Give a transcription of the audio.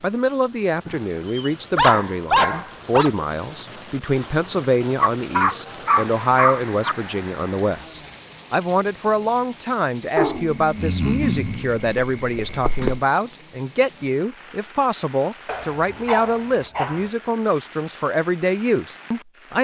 By the middle of the afternoon, we reached the boundary line, 40 miles, between Pennsylvania on the east and Ohio and West Virginia on the west. I've wanted for a long time to ask you about this music cure that everybody is talking about, and get you, if possible, to write me out a list of musical nostrums for everyday use.